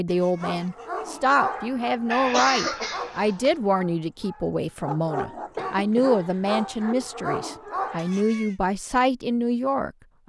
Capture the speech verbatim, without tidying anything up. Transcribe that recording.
The old man. Stop, you have no right. I did warn you to keep away from Mona. I knew of the mansion mysteries. I knew you by sight in New York.